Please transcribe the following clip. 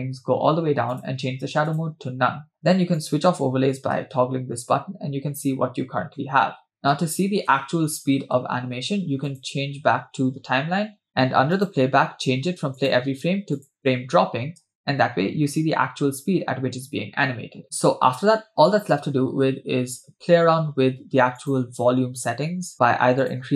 go all the way down and change the shadow mode to none. Then you can switch off overlays by toggling this button and you can see what you currently have. Now to see the actual speed of animation, you can change back to the timeline and under the playback, change it from play every frame to frame dropping. And that way you see the actual speed at which it's being animated. So after that, all that's left to do is play around with the actual volume settings by either increasing